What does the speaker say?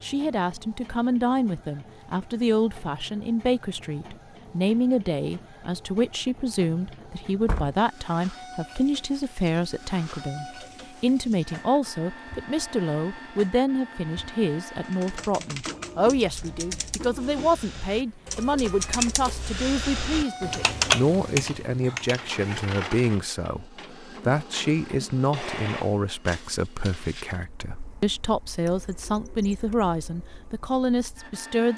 She had asked him to come and dine with them after the old fashion in Baker Street, naming a day as to which she presumed that he would by that time have finished his affairs at Tankerville, intimating also that Mr. Lowe would then have finished his at North Broughton. "Oh yes, we do, because if they wasn't paid, the money would come to us to do as we pleased with it." Nor is it any objection to her being so, that she is not in all respects a perfect character. British topsails had sunk beneath the horizon. The colonists bestirred